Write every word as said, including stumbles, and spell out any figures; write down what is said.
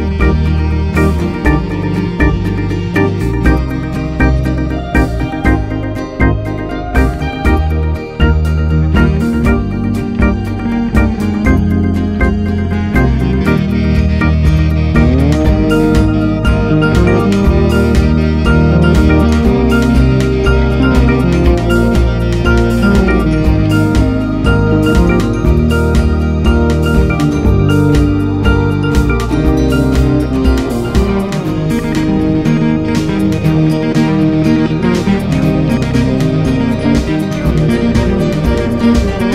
(no speech)